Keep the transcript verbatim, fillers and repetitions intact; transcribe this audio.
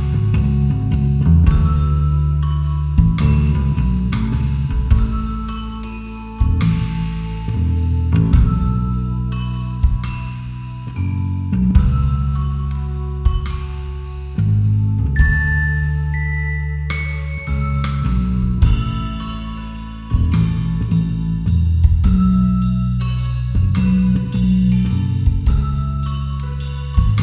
(no speech)